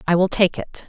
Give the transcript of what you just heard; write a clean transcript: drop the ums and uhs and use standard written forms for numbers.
I will take it.